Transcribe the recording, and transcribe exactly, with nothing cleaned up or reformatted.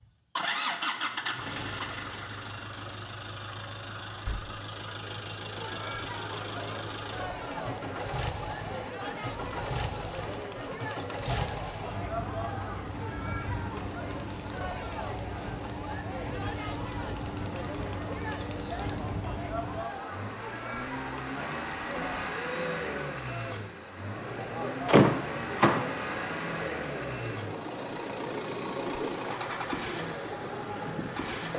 (no speech)